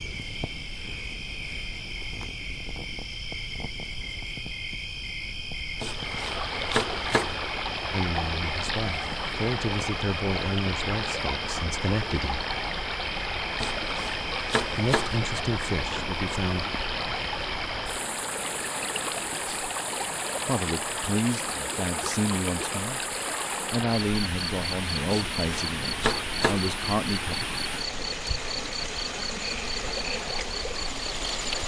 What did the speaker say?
His wife, going to visit their boy Elmer's livestock in Schenectady. The most interesting fish will be found. Father looked pleased, glad to see me once more, and Eileen had got on her old face again, and was partly covered.